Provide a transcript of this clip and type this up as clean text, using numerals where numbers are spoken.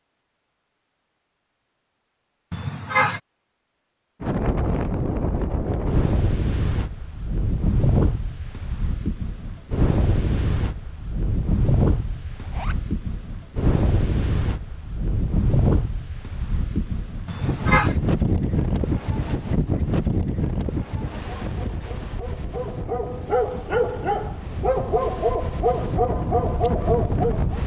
(no speech)